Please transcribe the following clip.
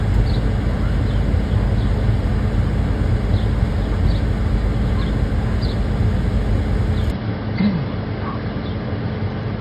(no speech)